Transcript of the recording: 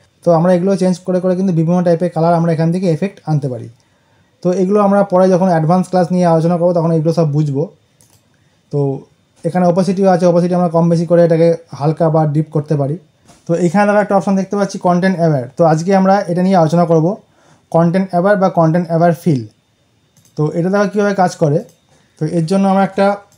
তো আমরা এগুলো চেঞ্জ করে করে কিন্তু বিভিন্ন টাইপের কালার আমরা এখান থেকে এফেক্ট আনতে পারি। তো এগুলো আমরা পরে যখন অ্যাডভান্স ক্লাস নিয়ে আলোচনা করবো তখন এগুলো সব বুঝবো। তো এখানে অপোসিটিও আছে, অপোসিটি আমরা কম বেশি করে এটাকে হালকা বা ডিপ করতে পারি। তো এখানে আমরা একটা অপশন দেখতে পাচ্ছি কন্টেন্ট অ্যাওয়্যার। তো আজকে আমরা এটা নিয়ে আলোচনা করব, কন্টেন্ট অ্যাওয়্যার বা কন্টেন্ট অ্যাওয়্যার ফিল। তো এটা দেখা কীভাবে কাজ করে। তো এর জন্য আমরা একটা